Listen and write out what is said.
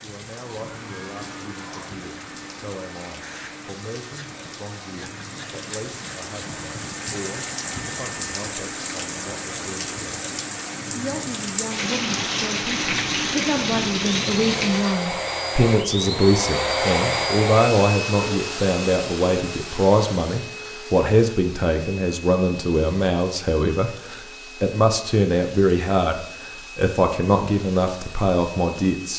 are now writing your last student computer. So am I. For Merton, from here, at least I hope so. Or, if I can help it, I will not return to it. Young is a young woman, pick up buddies and away from young. Peanuts is abusive, and although I have not yet found out the way to get prize money, what has been taken has run into our mouths, however. It must turn out very hard if I cannot get enough to pay off my debts.